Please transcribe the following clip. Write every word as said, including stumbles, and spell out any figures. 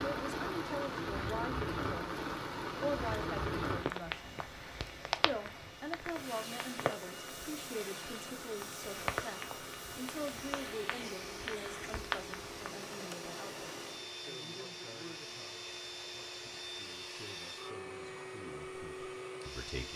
It was unintelligible why he had done it, or why it had to be told in Russian. Still, Anna Pavlovna and the others appreciated Prince Hippolyte's social tact, until agreeably ended his unpleasant and unamiable outburst. For taking